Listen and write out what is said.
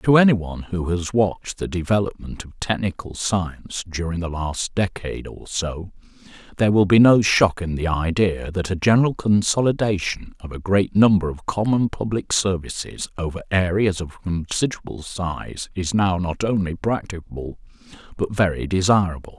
To anyone who has watched the development of technical science during the last decade or so, there will be no shock in the idea that a general consolidation of a great number of common public services over areas of considerable size is now not only practicable, but very desirable.